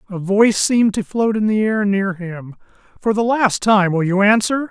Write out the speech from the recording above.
A voice seemed to float in the air near him. "For the last time, will you answer?"